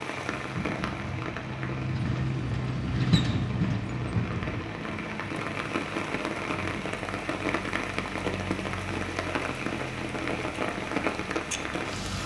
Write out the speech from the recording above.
(no speech)